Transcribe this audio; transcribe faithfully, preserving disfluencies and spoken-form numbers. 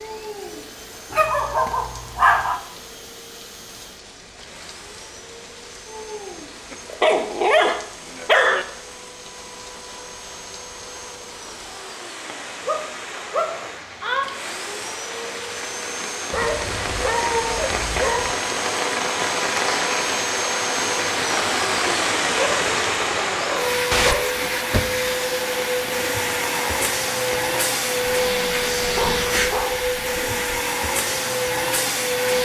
(no speech)